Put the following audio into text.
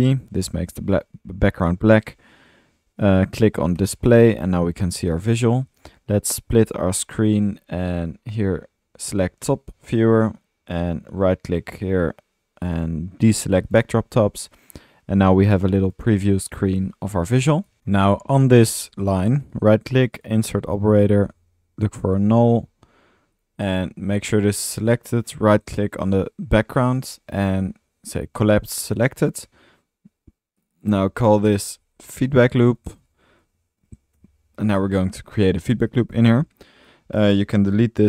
This makes the background black. Click on display and now we can see our visual. Let's split our screen and here select top viewer and right click here and deselect backdrop tops. And now we have a little preview screen of our visual. Now on this line, right click, insert operator, look for a null and make sure this is selected. Right click on the background and say collapse selected. Now call this feedback loop. And now we're going to create a feedback loop in here. You can delete this